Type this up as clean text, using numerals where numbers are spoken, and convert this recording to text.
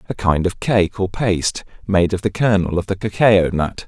a kind of cake or paste made of the kernel of the cacao nut.